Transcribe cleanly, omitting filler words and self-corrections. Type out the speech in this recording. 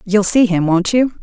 You'll see him, won't you?